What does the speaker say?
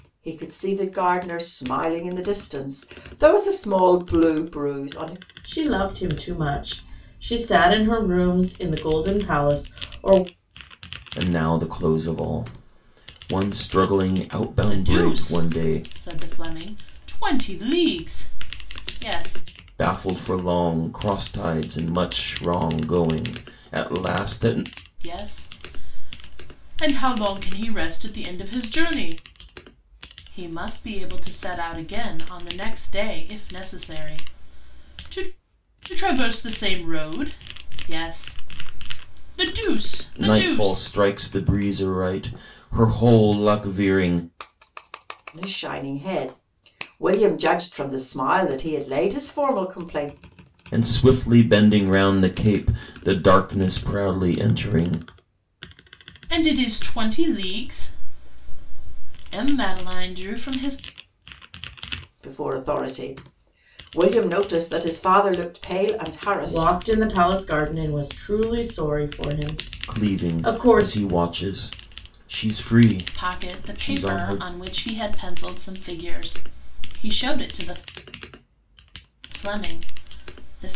He could see the gardener smiling in the distance. There was a small blue bruise on him. She loved him too much. She sat in her rooms in the Golden Palace, And now the close of all. One struggling outbound brig one day, said the Fleming. 20 leagues. Yes. Baffled for long cross tides and much wrong going, at last Yes. And how long can he rest at the end of his journey? He must be able to set out again on the next day, if necessary. To traverse the same road? Yes. The deuce! Nightfall strikes the breeze aright, her whole luck veering. His shining head. William judged from the smile that he had laid his formal complaint. And swiftly bending round the cape, the darkness proudly entering. And it is 20 leagues? M. Madeline drew from his before authority. William noticed that his father looked pale and harassed. Walked in the palace garden and was truly sorry for him. Cleaving, of course, as he watches. She's free. Pocket the paper on which he had penciled some figures. He showed it to the Fleming.